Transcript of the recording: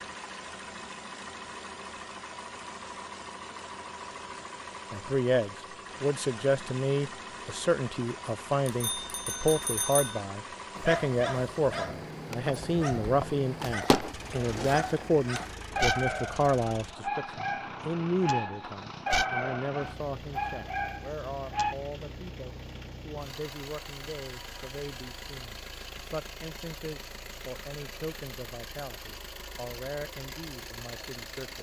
And 3 eggs would suggest to me the certainty of finding the poultry hard by, pecking at my forefather. I have seen the ruffian act in exact accordance with Mr. Carlyle's description innumerable times, and I never saw him check. Where are all the people who on busy working days surveyed these scenes? Such instances or any tokens of vitality are rare indeed in my city churches.